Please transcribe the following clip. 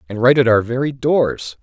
and right at our very doors.